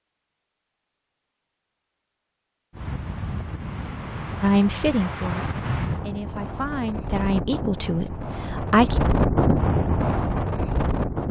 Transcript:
I am fitting for it, and if I find that I am equal to it, I can